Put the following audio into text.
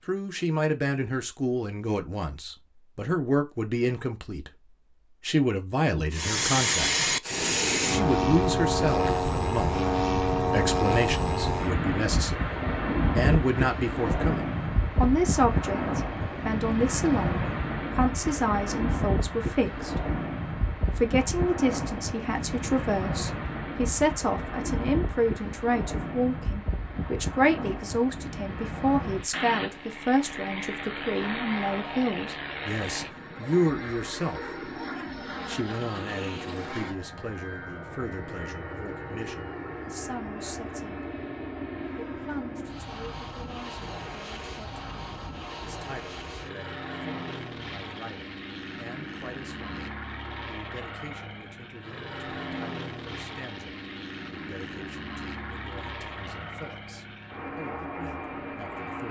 True, she might abandon her school and go at once, but her work would be incomplete. She would have violated her contract. She would lose her salary for the month. Explanations would be necessary, and would not be forthcoming. On this object, and on this alone, Hunt's eyes and thoughts were fixed. Forgetting the distance he had to traverse, he set off at an imprudent rate of walking, which greatly exhausted him before he had scaled the first range of the green and low hills. Yes, you're yourself, she went on, adding to her previous pleasure the further pleasure of recognition. The sun was setting. It plunged toward the horizon beyond Hot. His title was read formally by the writer, and quite as formally, the dedication which intervened between the title and first stanza, dedication to LeRoy Townsend Phillips, boldly read after the first